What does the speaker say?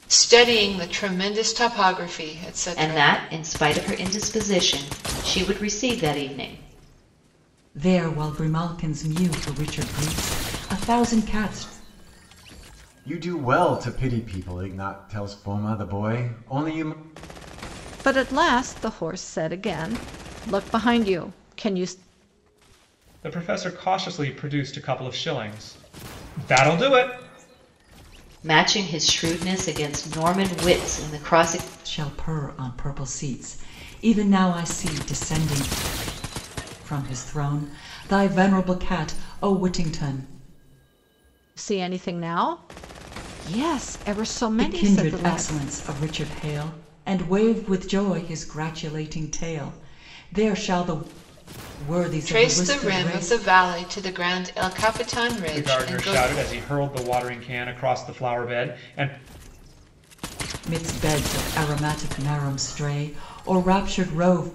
studying the tremendous topography, etc. And that, in spite of her indisposition, she would receive that evening. There, while Grimalkin's mew for Richard greets, 1,000 cats. You do well to pity people, Ignat tells Foma the boy. Only you... But at last the horse said again, "Look behind you. Can you..." The professor cautiously produced a couple of shillings. "That'll do it!" Matching his shrewdness against Norman wits in the crossing... Shall purr on purple seats. Even now I see, descending from his throne, thy venerable cat, O Whittington. See anything now? Yes, ever so many, the kindred excellence of Richard Hale, and waved with joy his gratulating tail. There shall the worthies trace the rim of the valley to the grand El Capitan Ridge. The gardener shouted as he hurled the watering can across the flower bed, and midst beds of aromatic marum stray, or raptured rove